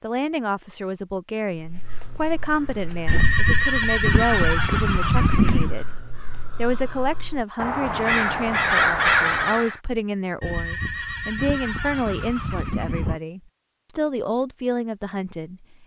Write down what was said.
The landing officer was a Bulgarian, quite a competent man, if he could have made the railways give him the trucks he needed. There was a collection of hungry German transport officers always putting in their oars, and being infernally insolent to everybody. Still the old feeling of the hunted,